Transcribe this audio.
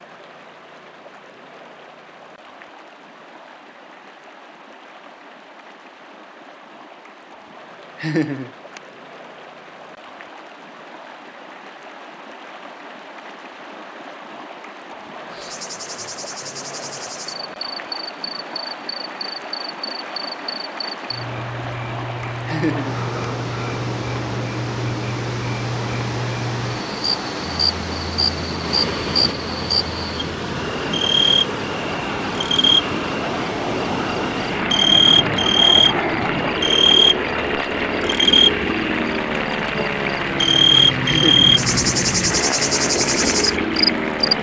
(no speech)